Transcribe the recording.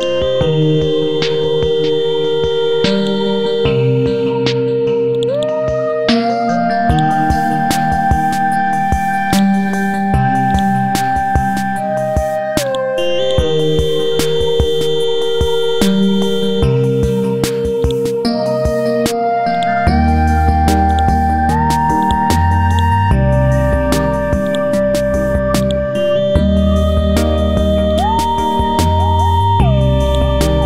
(no speech)